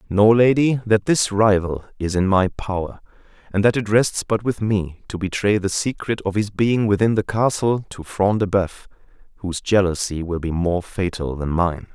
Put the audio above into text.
Know, lady, that this rival is in my power, and that it rests but with me to betray the secret of his being within the castle to Front de Bœuf, whose jealousy will be more fatal than mine.